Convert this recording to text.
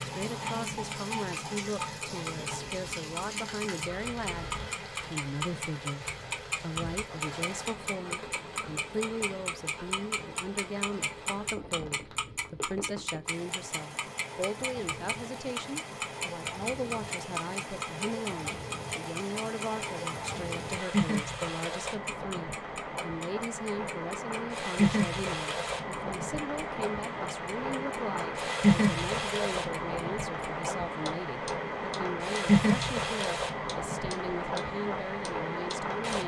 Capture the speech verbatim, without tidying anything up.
Straight across his palm as he looked to where scarce a rod behind the daring lad came another figure, a light of a graceful form, in clinging robes of blue and undergown of cloth of gold, the Princess Jacqueline herself. Boldly and without hesitation, while all the watchers had eyes but for him alone, the young Lord of Arthur walked straight up to her carriage, the largest of the three, and laid his hand caressingly upon the shaggy neck. And from the citadel came back this ringing reply, as the knight Gilliadur made answer for herself and lady, looking right and blushing clear, as standing with her hand buried in the lion's tawny